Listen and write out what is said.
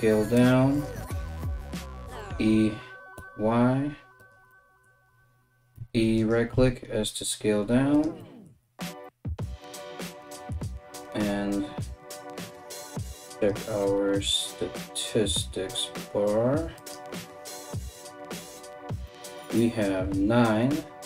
Scale down, E, Y, E, right click as to scale down, and check our statistics bar. We have 9